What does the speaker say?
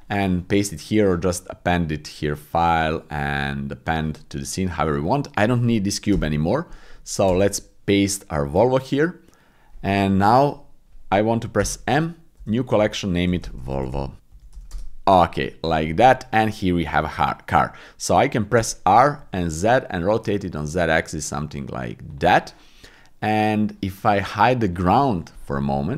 and paste it here, or just append it here, file and append to the scene, however you want. I don't need this cube anymore. So let's paste our Volvo here. And now I want to press M, new collection, name it Volvo. Okay, like that, and here we have a car. So I can press R and Z and rotate it on Z axis, something like that. And if I hide the ground for a moment,